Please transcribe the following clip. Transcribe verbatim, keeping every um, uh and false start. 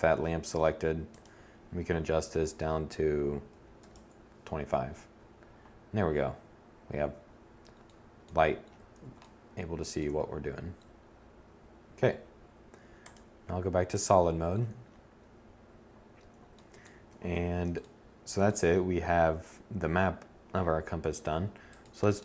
that lamp selected. We can adjust this down to twenty-five. And there we go. We have light, able to see what we're doing. Okay, I'll go back to solid mode. And so that's it. We have the map of our compass done. So let's